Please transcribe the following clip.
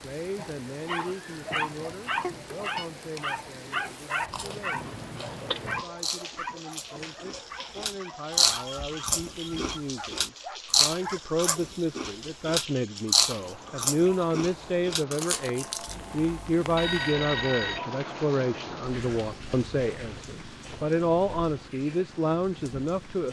Rays and Manny Leaf in the same order. Welcome, same up there. Try to put them in the same pitch for an entire hour. I was deep in these musings, trying to probe this mystery that fascinated me so. At noon on this day of November 8th, we hereby begin our voyage of exploration under the water. Say answer. But in all honesty, this lounge is enough to